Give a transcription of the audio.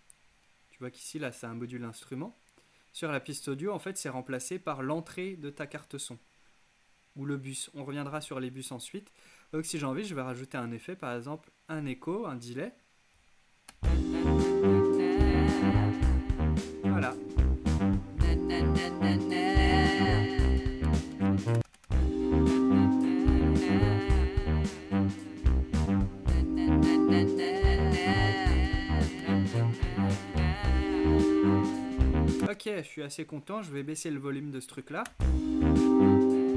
Tu vois qu'ici, là, c'est un module instrument. Sur la piste audio, en fait, c'est remplacé par l'entrée de ta carte son. Ou le bus. On reviendra sur les bus ensuite. Donc si j'ai envie, je vais rajouter un effet, par exemple un écho, un delay. Voilà. Ok, je suis assez content, je vais baisser le volume de ce truc-là.